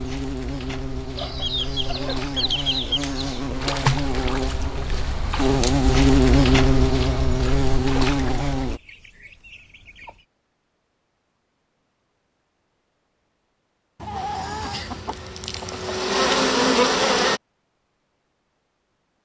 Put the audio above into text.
(no speech)